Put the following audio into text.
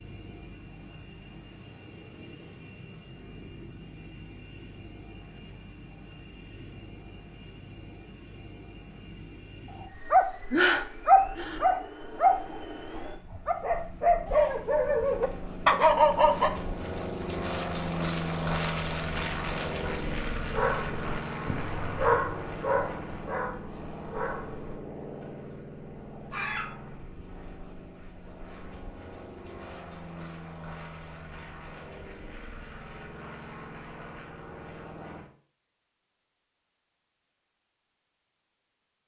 (no speech)